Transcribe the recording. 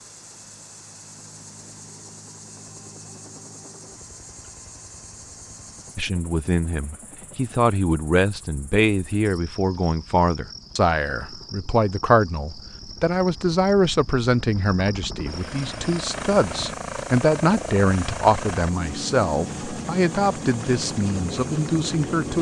Within him, he thought he would rest and bathe here before going farther. "Sire," replied the cardinal, "that I was desirous of presenting Her Majesty with these 2 studs, and that not daring to offer them myself, I adopted this means of inducing her to